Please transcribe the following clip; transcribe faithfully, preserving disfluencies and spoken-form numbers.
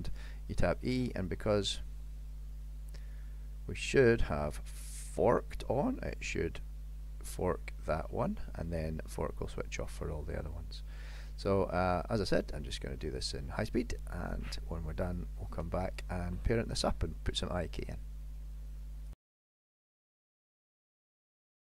you tap E, and because we should have forked on, it should fork that one, and then fork will switch off for all the other ones. So uh, as I said, I'm just going to do this in high speed, and when we're done we'll come back and parent this up and put some I K in.